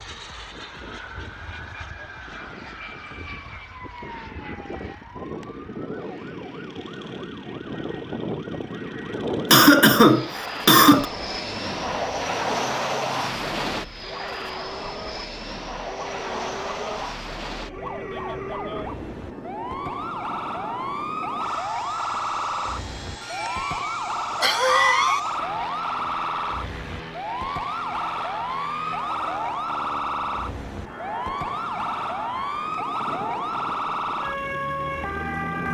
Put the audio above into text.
(no speech)